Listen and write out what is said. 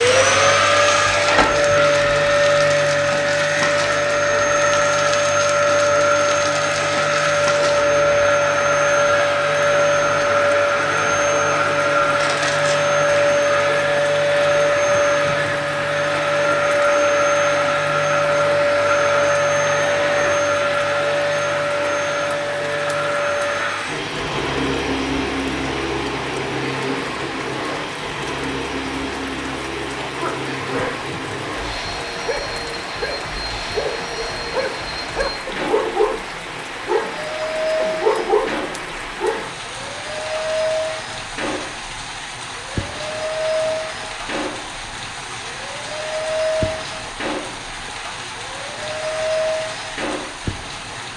(no speech)